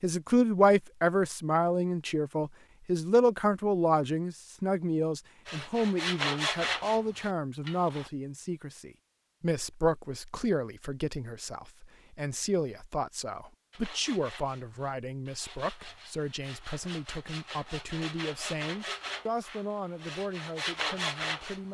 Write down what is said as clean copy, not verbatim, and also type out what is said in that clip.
his secluded wife ever smiling and cheerful, his little comfortable lodgings, snug meals, and homely evenings had all the charms of novelty and secrecy. Miss Brooke was clearly forgetting herself, and Celia thought so. "But you are fond of riding, Miss Brooke," Sir James presently took an opportunity of saying. Goss went on at the boarding-house at Cunningham pretty much